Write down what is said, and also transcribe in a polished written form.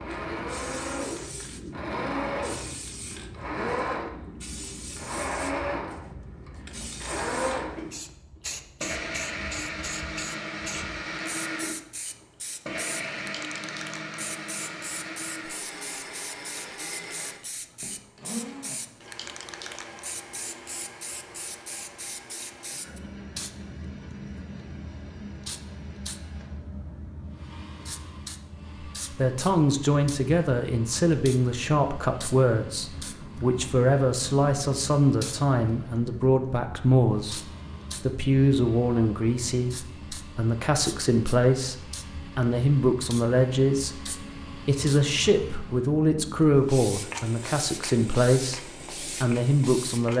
Their tongues join together in syllabing the sharp-cut words, which forever slice asunder time and the broad-backed moors. The pews are worn and greasy, and the cassocks in place, and the hymn books on the ledges. It is a ship with all its crew aboard, and the cassocks in place, and the hymn books on the ledges.